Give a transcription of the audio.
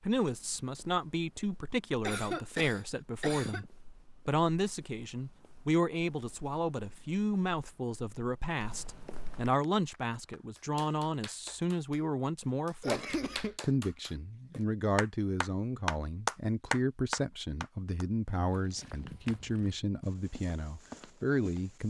Canoeists must not be too particular about the fare set before them. But on this occasion, we were able to swallow but a few mouthfuls of the repast, and our lunch basket was drawn on as soon as we were once more afloat. Conviction in regard to his own calling and clear perception of the hidden powers and future mission of the piano. Burley